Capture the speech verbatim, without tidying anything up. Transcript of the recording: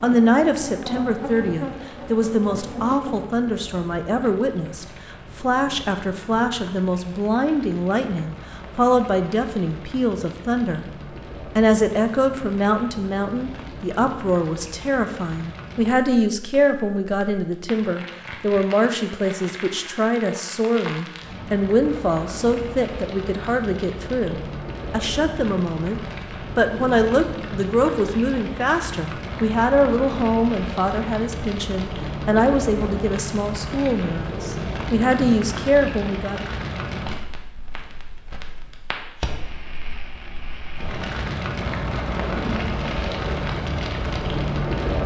On the night of September thirtieth, there was the most awful thunderstorm I ever witnessed. Flash after flash of the most blinding lightning, followed by deafening peals of thunder. And as it echoed from mountain to mountain, the uproar was terrifying. We had to use care when we got into the timber. There were marshy places which tried us sorely, and windfalls so thick that we could hardly get through. I shut them a moment, but when I looked, the grove was moving faster. We had our little home, and Father had his pension, and I was able to get a small school near us. We had to use care when we got